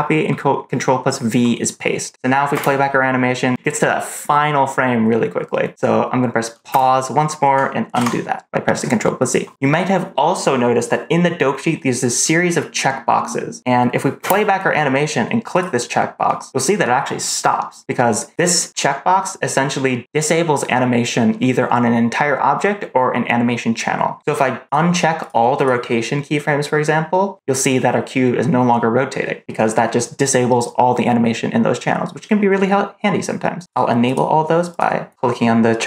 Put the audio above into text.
copy and Control plus V is paste. So now if we play back our animation, it gets to that final frame really quickly. So I'm gonna press pause once more and undo that by pressing Control plus Z. You might have also noticed that in the dope sheet, there's this series of checkboxes. And if we play back our animation and click this checkbox, you'll see that it actually stops because this checkbox essentially disables animation either on an entire object or an animation channel. So if I uncheck all the rotation keyframes, for example, you'll see that our cube is no longer rotating because that just disables all the animation in those channels, which can be really handy sometimes. I'll enable all those by clicking on the